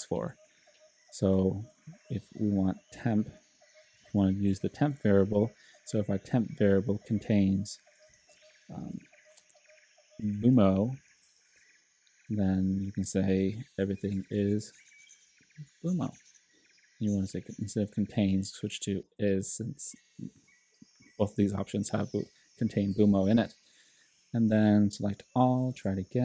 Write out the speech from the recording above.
for. So if we want temp, we want to use the temp variable. So if our temp variable contains boomo, then you can say everything is boomo. You want to say, instead of contains, switch to is, since both of these options have contain boomo in it. And then select all, try it again.